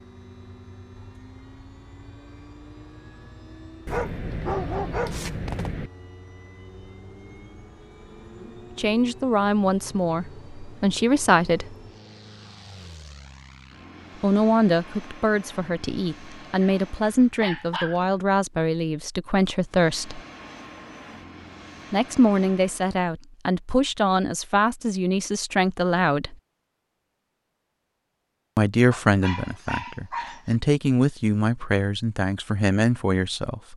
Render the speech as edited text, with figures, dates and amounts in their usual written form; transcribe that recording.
Changed the rhyme once more, and she recited. Onawandah cooked birds for her to eat, and made a pleasant drink of the wild raspberry leaves to quench her thirst. Next morning they set out, and pushed on as fast as Eunice's strength allowed. My dear friend and benefactor, and taking with you my prayers and thanks for him and for yourself,